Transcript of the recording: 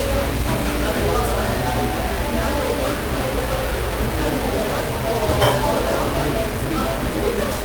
(no speech)